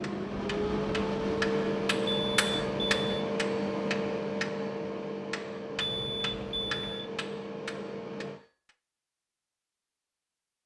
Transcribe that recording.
(no speech)